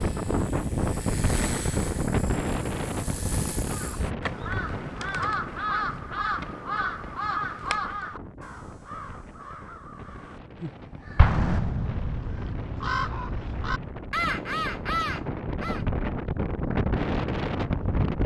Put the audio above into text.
(no speech)